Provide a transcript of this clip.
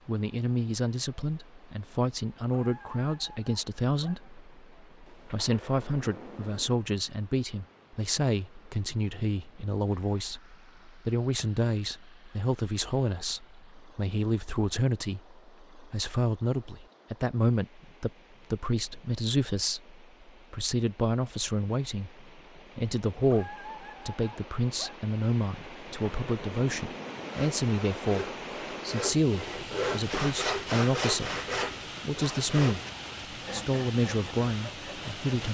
When the enemy is undisciplined and fights in unordered crowds against 1,000, I send 500 of our soldiers and beat him. They say, continued he in a lowered voice, that in recent days the health of His Holiness, may he live through eternity, has failed notably. At that moment, the priest Metazufis, preceded by an officer in waiting, entered the hall to beg the prince and the nomarch to a public devotion. Answer me, therefore, sincerely, as a priest and an officer. What does this mean? Stole a measure of grain and hid it